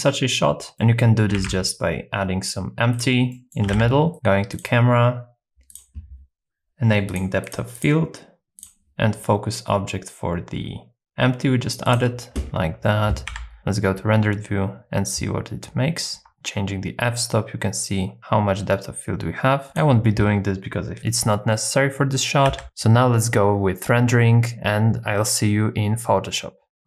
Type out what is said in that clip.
such a shot. And you can do this just by adding some empty in the middle, going to camera, enabling depth of field, and focus object for the empty we just added, like that. Let's go to rendered view and see what it makes. Changing the f-stop, you can see how much depth of field we have. I won't be doing this because it's not necessary for this shot. So now let's go with rendering and I'll see you in Photoshop.